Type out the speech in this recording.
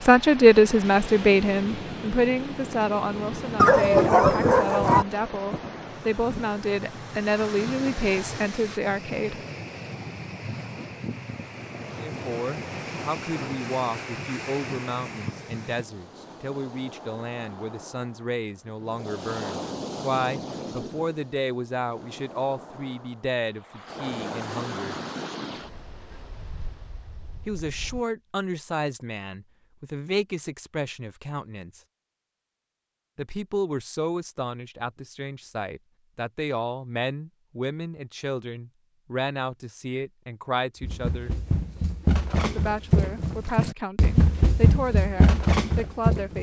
Sancho did as his master bade him, and putting the saddle on Rocinante and the pack saddle on Dapple, they both mounted, and at a leisurely pace entered the arcade. Therefore, how could we walk with you over mountains and deserts till we reached a land where the sun's rays no longer burned? Why, before the day was out we should all three be dead of fatigue and hunger." He was a short, undersized man, with a vacuous expression of countenance. The people were so astonished at the strange sight that they all, men, women, and children, ran out to see it and cried to each other, "The bachelor" were past counting. They tore their hair, they clawed their faces.